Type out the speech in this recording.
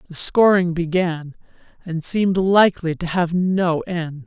The scoring began, and seemed likely to have no end.